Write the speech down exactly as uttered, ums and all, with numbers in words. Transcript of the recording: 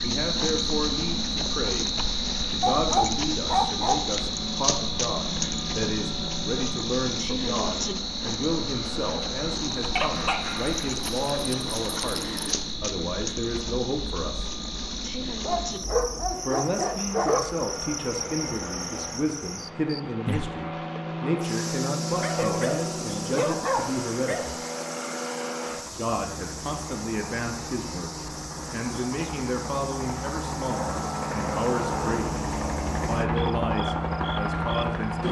We have therefore need to pray that God will lead us to make us taught of God, that is, ready to learn from God, and will himself, as he has promised, write his law in our hearts. Otherwise, there is no hope for us. For unless he himself teach us inwardly this wisdom hidden in a mystery, nature cannot but condemn it and judge it to be heretical. God has constantly advanced his work, and been making their following ever smaller and ours great. By their lies has caused and still